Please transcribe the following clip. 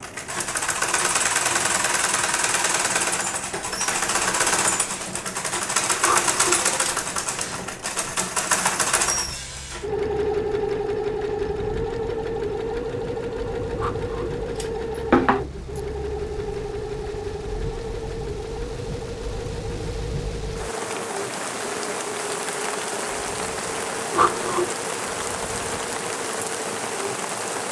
(no speech)